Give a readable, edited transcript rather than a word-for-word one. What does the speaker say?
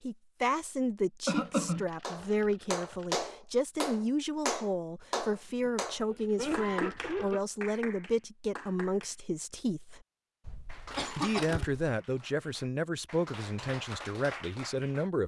He fastened the cheek strap very carefully, just in the usual hole, for fear of choking his friend or else letting the bit get amongst his teeth. Indeed, after that, though Jefferson never spoke of his intentions directly, he said a number of